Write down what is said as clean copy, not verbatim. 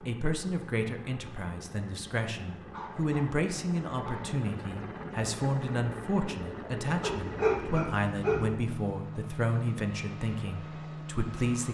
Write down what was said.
A person of greater enterprise than discretion, who in embracing an opportunity has formed an unfortunate attachment to an islet when before the throne he ventured thinking 'twould please the